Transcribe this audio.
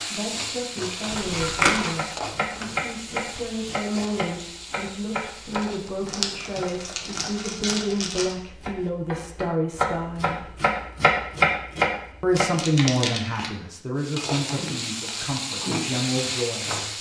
That's the people in morning and look through the broken trellis to see the building black below the starry sky. There is something more than happiness. There is a sense of ease, of comfort, of general joy.